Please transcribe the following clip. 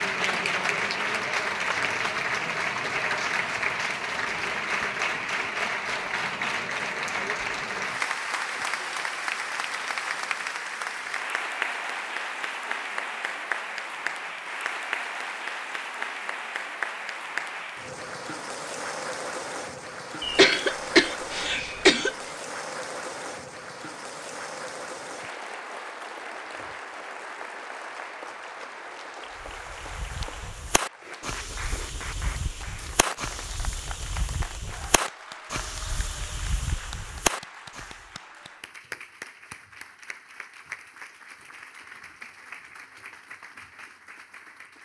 (no speech)